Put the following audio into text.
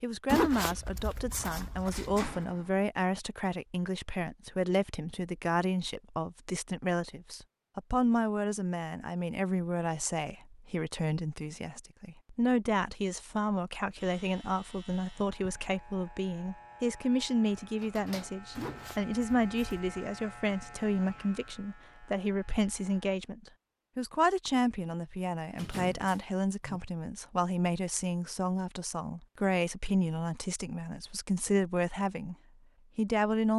He was Grandma Ma's adopted son and was the orphan of a very aristocratic English parents who had left him to the guardianship of distant relatives. "Upon my word as a man, I mean every word I say," he returned enthusiastically. "No doubt he is far more calculating and artful than I thought he was capable of being. He has commissioned me to give you that message, and it is my duty, Lizzie, as your friend, to tell you my conviction that he repents his engagement." He was quite a champion on the piano and played Aunt Helen's accompaniments while he made her sing song after song. Gray's opinion on artistic matters was considered worth having. He dabbled in all